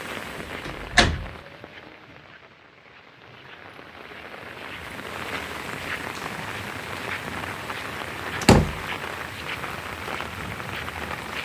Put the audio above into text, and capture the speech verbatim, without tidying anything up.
(no speech)